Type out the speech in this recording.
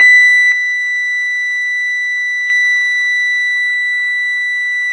(no speech)